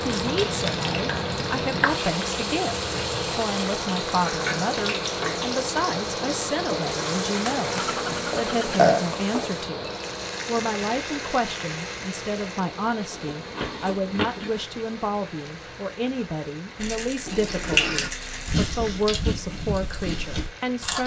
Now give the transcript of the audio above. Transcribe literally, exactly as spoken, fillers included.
"Indeed," said I, "I have no thanks to give, for I'm with my father and mother, and besides I sent a letter, as you know, but have had no answer to it. Were my life in question, instead of my honesty, I would not wish to involve you, or anybody, in the least difficulty with so worthless a poor creature." And so